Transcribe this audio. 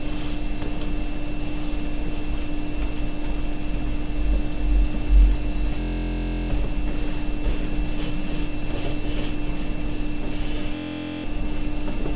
(no speech)